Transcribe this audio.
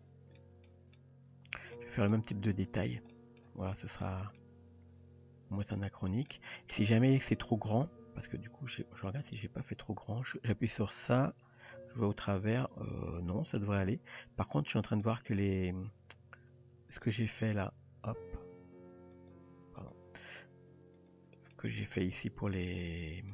Je vais faire le même type de détail. Voilà, ce sera moins anachronique. Et si jamais c'est trop grand, parce que du coup je regarde si j'ai pas fait trop grand, j'appuie sur ça, je vois au travers, non, ça devrait aller. Par contre, je suis en train de voir que ce que j'ai fait là, hop, pardon, ce que j'ai fait ici pour les